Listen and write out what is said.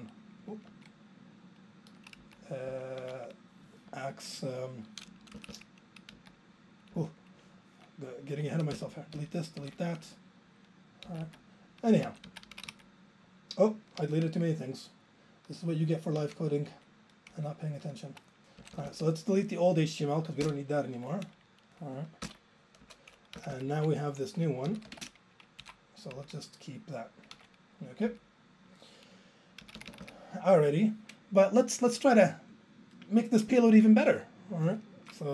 Getting ahead of myself here. Delete this, delete that. All right. Anyhow. Oh, I deleted too many things. This is what you get for live coding and not paying attention. All right, so let's delete the old HTML because we don't need that anymore. All right. And now we have this new one. So let's just keep that. Okay. Alrighty. But let's try to make this payload even better. All right.